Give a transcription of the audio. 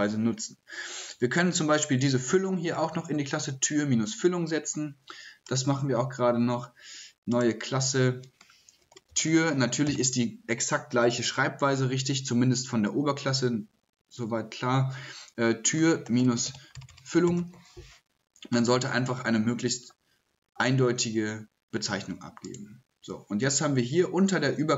nutzen. Wir können zum Beispiel diese Füllung hier auch noch in die Klasse Tür-Füllung setzen. Das machen wir auch gerade noch. Neue Klasse Tür. Natürlich ist die exakt gleiche Schreibweise richtig, zumindest von der Oberklasse. Soweit klar. Tür-Füllung. Dann sollte einfach eine möglichst eindeutige Bezeichnung abgeben. So, und jetzt haben wir hier unter der